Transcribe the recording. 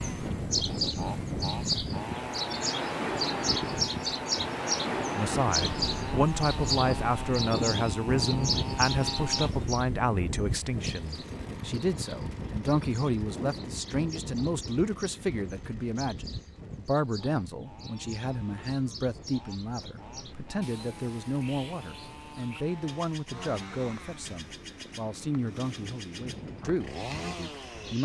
Aside, one type of life after another has arisen and has pushed up a blind alley to extinction. She did so, and Don Quixote was left the strangest and most ludicrous figure that could be imagined. Barber Damsel, when she had him a hand's breadth deep in lather, pretended that there was no more water, and bade the one with the jug go and fetch some, while Señor Don Quixote waited. True,